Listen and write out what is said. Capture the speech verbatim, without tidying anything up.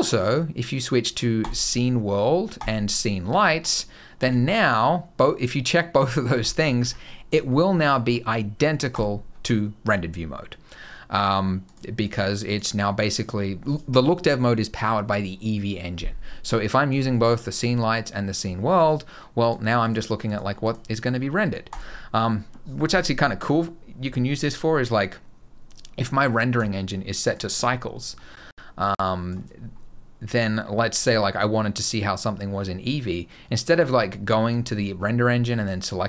Also, if you switch to scene world and scene lights, then now, both, if you check both of those things, it will now be identical to rendered view mode. Um, because it's now basically, the look dev mode is powered by the Eevee engine. So if I'm using both the scene lights and the scene world, well, now I'm just looking at like what is going to be rendered. Um, which actually kind of cool you can use this for is like, if my rendering engine is set to cycles, um, then let's say like I wanted to see how something was in Eevee, instead of like going to the render engine and then selecting